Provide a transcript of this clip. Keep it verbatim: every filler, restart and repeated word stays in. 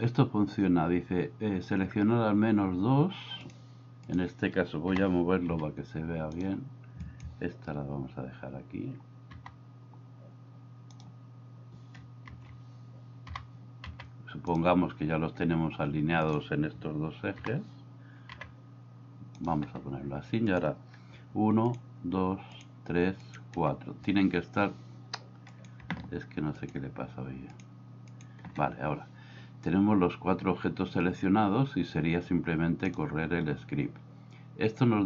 esto funciona, dice eh, seleccionar al menos dos. En este caso voy a moverlo para que se vea bien. Esta la vamos a dejar aquí. Supongamos que ya los tenemos alineados en estos dos ejes. Vamos a ponerlo así y ahora uno, dos, tres, cuatro. Tienen que estar... Es que no sé qué le pasa hoy. Vale, ahora tenemos los cuatro objetos seleccionados y sería simplemente correr el script. Esto nos